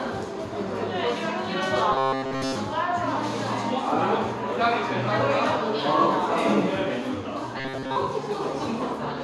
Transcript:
(no speech)